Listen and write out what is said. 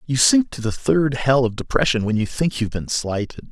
You sink to the third hell of depression when you think you've been slighted.